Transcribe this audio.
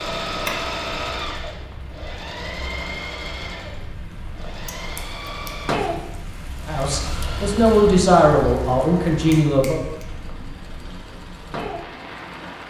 There's no undesirable or uncongenial